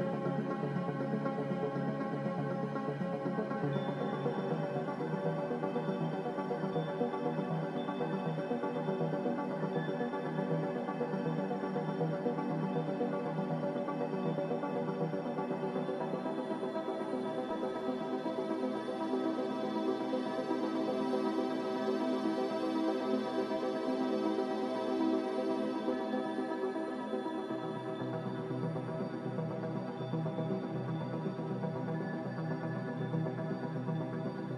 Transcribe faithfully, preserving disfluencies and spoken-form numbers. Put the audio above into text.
(no speech)